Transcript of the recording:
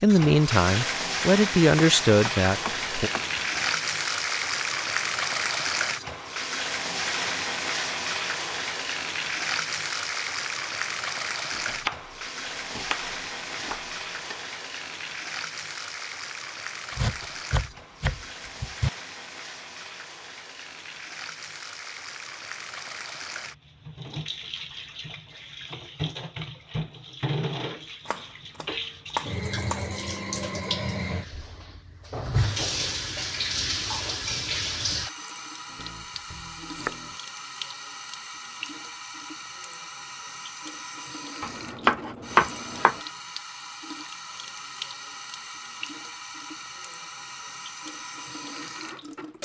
In the meantime, let it be understood that